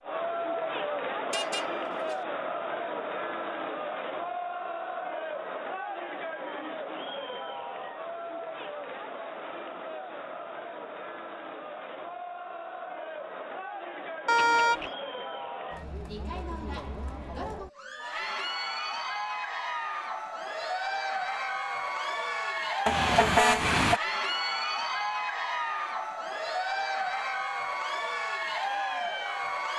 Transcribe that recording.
(no speech)